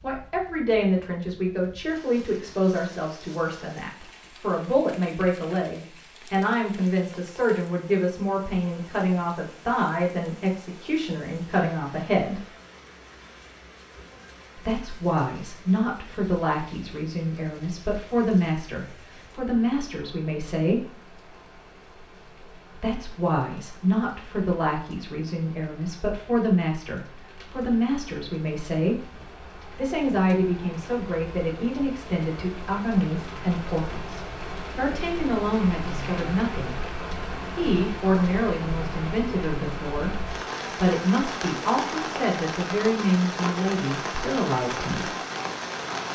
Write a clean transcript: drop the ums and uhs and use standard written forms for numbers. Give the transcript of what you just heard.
Why, every day in the trenches we go cheerfully to expose ourselves to worse than that, for a bullet may break a leg, and I am convinced a surgeon would give us more pain in cutting off a thigh than an executioner in cutting off a head." "That's wise, not for the lackeys," resumed Aramis, "but for the master. For the masters, we may say." "That's wise, not for the lackeys," resumed Aramis, "but for the master. For the masters, we may say." This anxiety became so great that it even extended to Aramis and Porthos. D'Artagnan alone had discovered nothing. He, ordinarily the most inventive of the four, but it must be also said that the very name of Milady paralyzed him.